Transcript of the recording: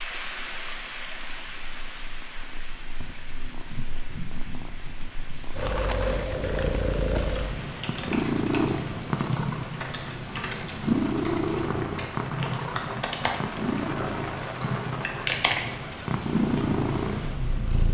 (no speech)